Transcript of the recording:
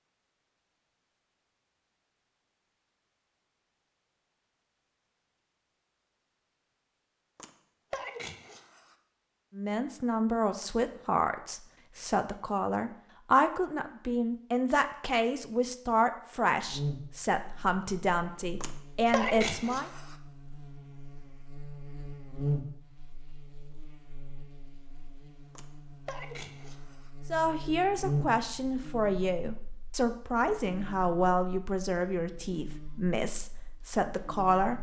Immense number of sweethearts, said the caller. I could not be. In that case, we start fresh, said Humpty Dumpty. And it's my... So here's a question for you. Surprising how well you preserve your teeth, miss, said the caller.